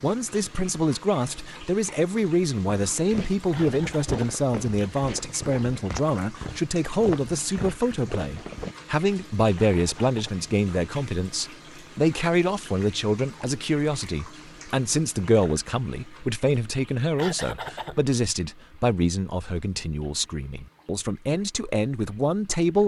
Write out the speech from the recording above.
Once this principle is grasped, there is every reason why the same people who have interested themselves in the advanced experimental drama should take hold of the super photoplay. Having, by various blandishments, gained their confidence, they carried off one of the children as a curiosity, and since the girl was comely, would fain have taken her also, but desisted by reason of her continual screaming. From end to end with one table